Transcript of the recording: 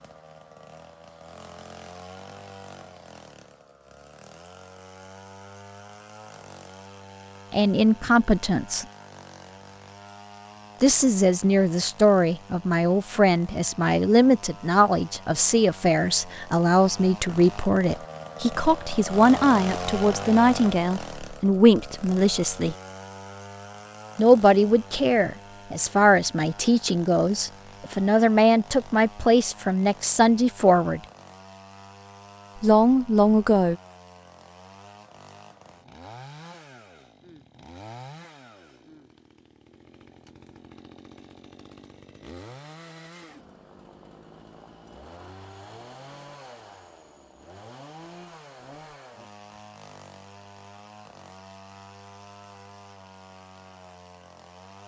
and incompetence. This is as near the story of my old friend as my limited knowledge of sea affairs allows me to report it. He cocked his one eye up towards the Nightingale and winked maliciously. Nobody would care, as far as my teaching goes, if another man took my place from next Sunday forward. Long, long ago.